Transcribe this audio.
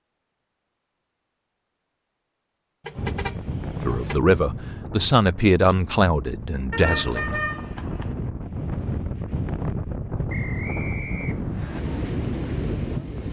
Of the river, the sun appeared unclouded and dazzling.